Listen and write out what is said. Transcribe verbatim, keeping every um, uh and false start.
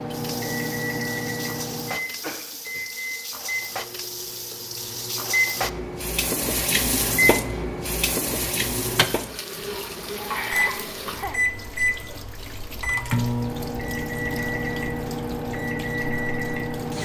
(no speech)